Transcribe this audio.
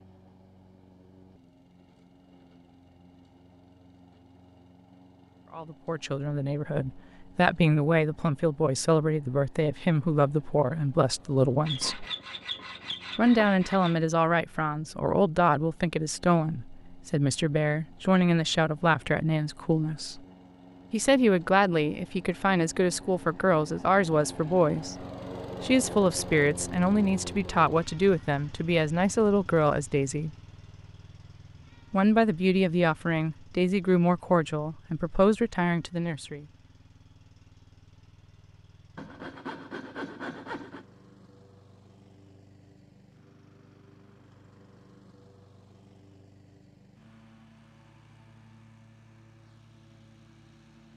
All the poor children of the neighborhood, that being the way the Plumfield boys celebrated the birthday of him who loved the poor and blessed the little ones. "Run down and tell him it is all right, Franz, or old Dodd will think it is stolen," said Mr. Bear, joining in the shout of laughter at Nan's coolness. "He said he would gladly if he could find as good a school for girls as ours was for boys. She is full of spirits and only needs to be taught what to do with them to be as nice a little girl as Daisy." Won by the beauty of the offering, Daisy grew more cordial and proposed retiring to the nursery.